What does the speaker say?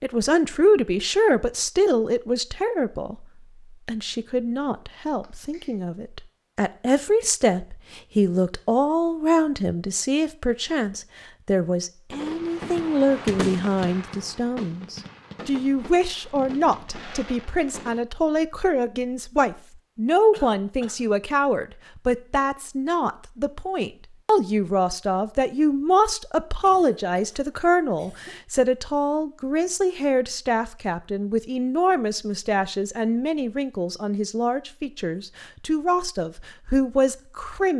It was untrue, to be sure, but still it was terrible, and she could not help thinking of it. At every step he looked all round him to see if perchance there was anything lurking behind the stones. "Do you wish or not to be Prince Anatole Kurágin's wife?" "No one thinks you a coward, but that's not the point. Tell you, Rostov, that you must apologize to the colonel," said a tall, grizzly-haired staff captain with enormous moustaches and many wrinkles on his large features to Rostov, who was crimson